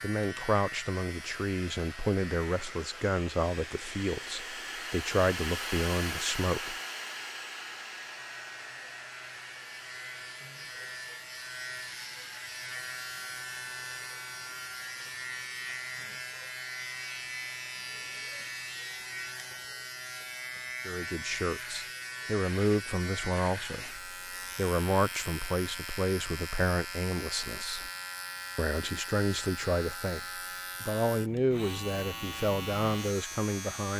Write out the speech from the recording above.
The men crouched among the trees and pointed their restless guns all at the fields. They tried to look beyond the smoke. Very good shirts. They were moved from this one also. They were marched from place to place with apparent aimlessness. He strenuously tried to think, but all he knew was that if he fell down, those coming behind